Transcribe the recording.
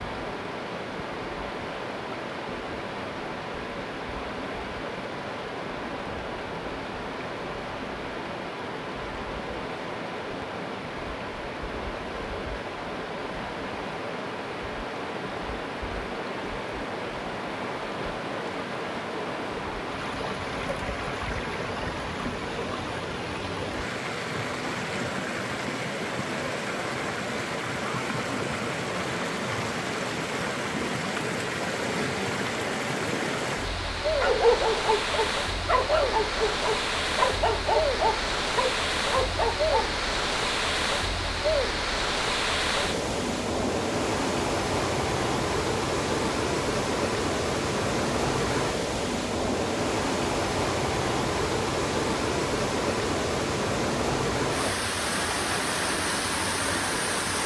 (no speech)